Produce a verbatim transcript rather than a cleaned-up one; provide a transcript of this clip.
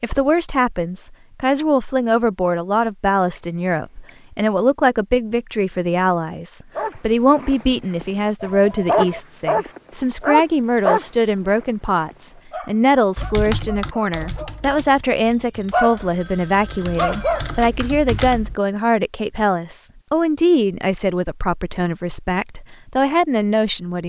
If the worst happens, Kaiser will fling overboard a lot of ballast in Europe, and it will look like a big victory for the Allies. But he won't be beaten if he has the road to the east safe. Some scraggy myrtles stood in broken pots, and nettles flourished in a corner. That was after Anzac and Suvla had been evacuated, but I could hear the guns going hard at Cape Helles. "Oh, indeed," I said with a proper tone of respect, though I hadn't a notion what he